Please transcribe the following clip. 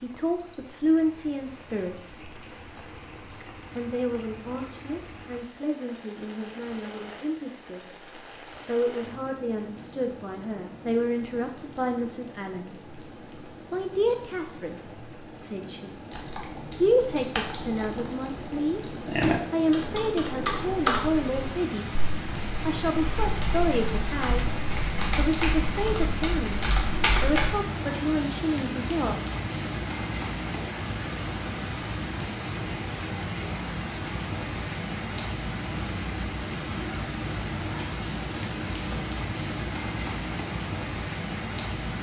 He talked with fluency and spirit, and there was an archness and pleasantry in his manner which interested, though it was hardly understood by her. They were interrupted by Mrs. Allen. "My dear Catherine," said she, "do you take this pin out of my sleeve? Damn it. I am afraid it has torn a hole already. I shall be quite sorry if it has, for this is a favourite gown, though it cost but 9 shillings a yard."